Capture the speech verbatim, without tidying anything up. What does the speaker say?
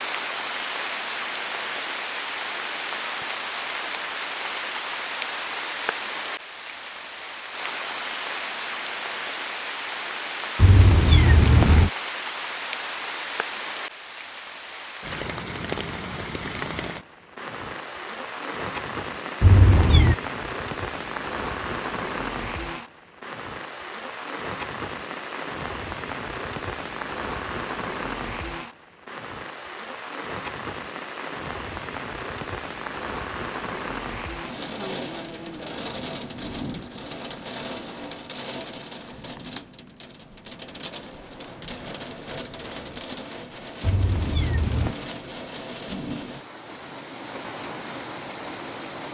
(no speech)